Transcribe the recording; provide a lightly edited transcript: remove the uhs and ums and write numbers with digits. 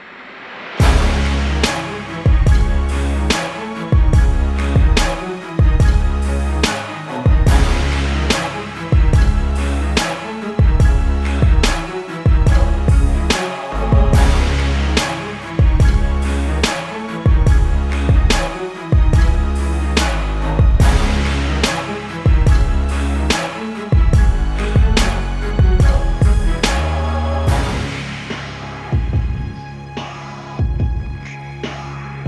(no speech)